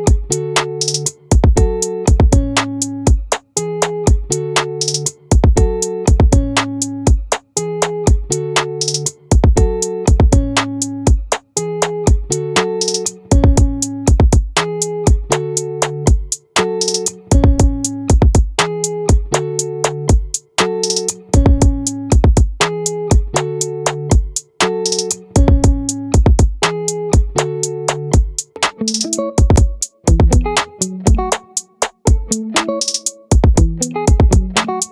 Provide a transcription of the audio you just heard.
(no speech)